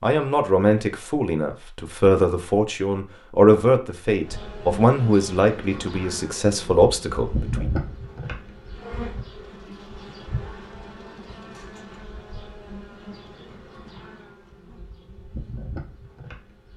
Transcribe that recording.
I am not romantic fool enough to further the fortune or avert the fate of one who is likely to be a successful obstacle between.